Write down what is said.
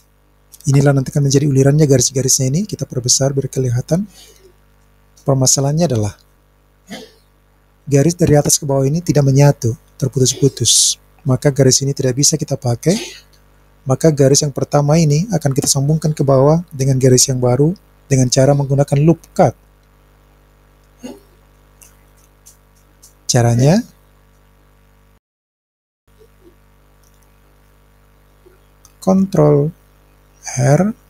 Inilah nanti akan menjadi ulirannya, garis-garisnya ini kita perbesar biar kelihatan. Permasalahannya adalah garis dari atas ke bawah ini tidak menyatu, terputus-putus. Maka garis ini tidak bisa kita pakai. Maka garis yang pertama ini akan kita sambungkan ke bawah dengan garis yang baru dengan cara menggunakan loop cut. Caranya, Ctrl R,